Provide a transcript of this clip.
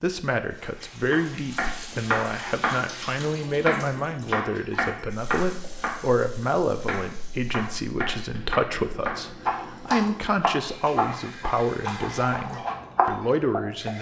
This matter cuts very deep, and though I have not finally made up my mind whether it is a benevolent or a malevolent agency which is in touch with us, I am conscious always of power and design. For loiterers in